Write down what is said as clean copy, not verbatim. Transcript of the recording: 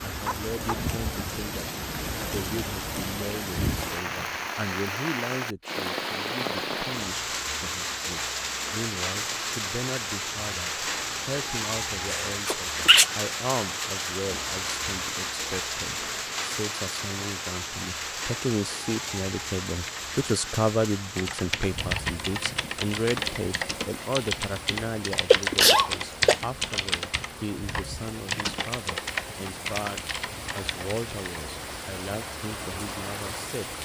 have no good time to say that the youth has been made in his favor. And when he learns the truth, he will be punished for his truth. Meanwhile, could Bernard be harder? Help him out of your own pocket. I am as well as King expected, said Sasani Anthony, taking his seat near the table, which was covered with books and papers and books and red tape and all the paraphernalia of legal affairs. After all, he is the son of his father, and bad as Walter was. I loved him for his mother's sake.